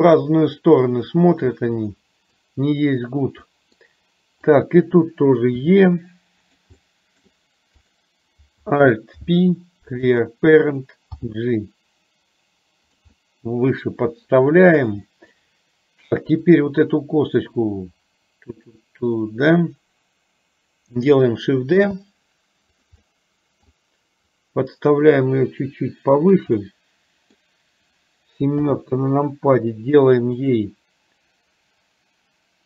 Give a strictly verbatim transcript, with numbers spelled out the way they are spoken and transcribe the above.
В разные стороны смотрят они. Не есть гуд. Так, и тут тоже Е. Alt-P. Clear Parent G. Выше подставляем. Так, теперь вот эту косточку туда. Делаем Shift-D. Подставляем ее чуть-чуть повыше. Семерка на нампаде. Делаем ей